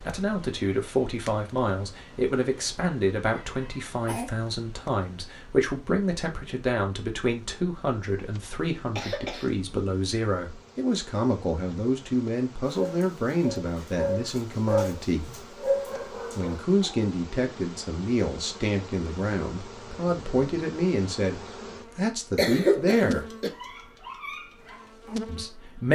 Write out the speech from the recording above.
At an altitude of 45 miles, it will have expanded about 25,000 times, which will bring the temperature down to between 200 and 300 degrees below zero. It was comical how those two men puzzled their brains about that missing commodity. When Coonskin detected some meal stamped in the ground, Todd pointed at me and said, "That's the thief there."